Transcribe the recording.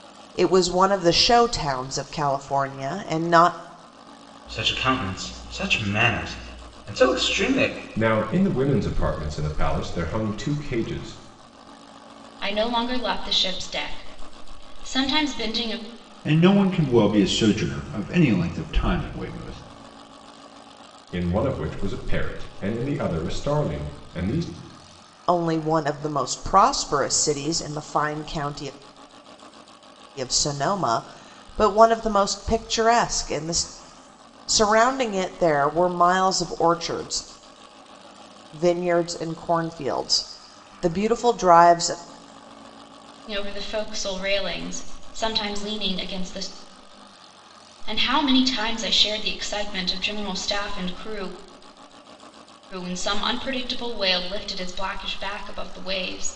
It was one of the show towns of California, and not... Such a countenance, such manners, and so extremely... Now, in the women's apartments in the palace, there hung 2 cages. I no longer left the ship's deck. Sometimes binging a... And no one can well be a sojourner of any length of time at Weymouth. In one of which was a parrot, and in the other a starling, and these... Only one of the most prosperous cities in the fine county of Sonoma, but one of the most picturesque in the... Surrounding it there were miles of orchards, vineyards, and cornfields. The beautiful drives over the forecastle railings, sometimes leaning against the... And how many times I shared the excitement of general staff and crew, who in some unpredictable wail lifted its blackish back above the waves.